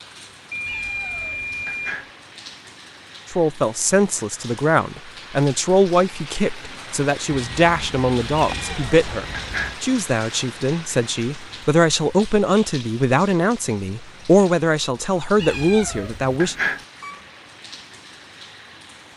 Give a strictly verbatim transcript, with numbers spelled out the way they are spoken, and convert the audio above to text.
The troll fell senseless to the ground, and the troll wife he kicked, so that she was dashed among the dogs, who bit her. "Choose thou, chieftain," said she, "whether I shall open unto thee without announcing thee, or whether I shall tell her that rules here that thou wish..."